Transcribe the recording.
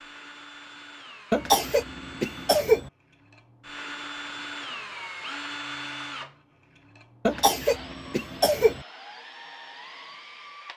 (no speech)